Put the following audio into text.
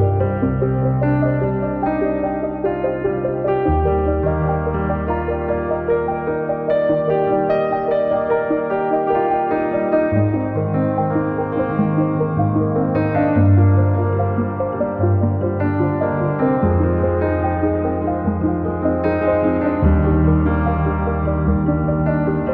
(no speech)